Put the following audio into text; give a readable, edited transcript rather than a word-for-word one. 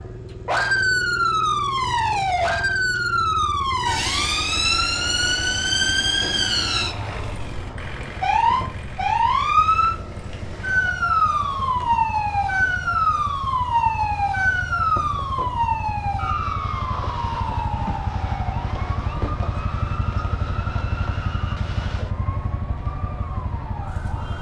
(no speech)